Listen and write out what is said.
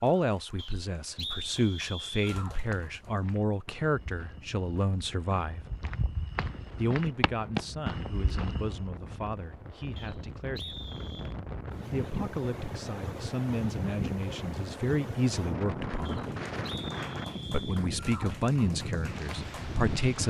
All else we possess and pursue shall fade and perish. Our moral character shall alone survive. The only begotten Son, who is in the bosom of the Father, he hath declared him. The apocalyptic side of some men's imaginations is very easily worked upon. But when we speak of Bunyan's characters, partakes of